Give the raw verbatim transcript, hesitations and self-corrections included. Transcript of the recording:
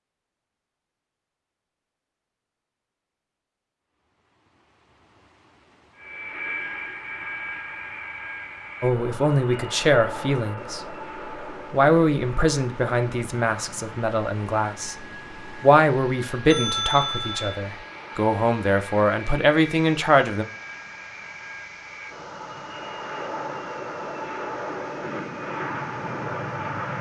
Oh, if only we could share our feelings. Why were we imprisoned behind these masks of metal and glass? Why were we forbidden to talk with each other? Go home, therefore, and put everything in charge of them.